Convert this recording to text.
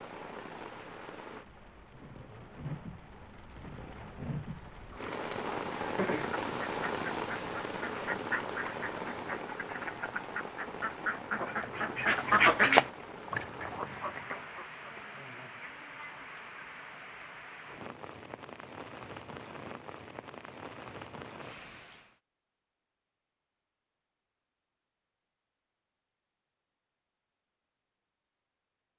(no speech)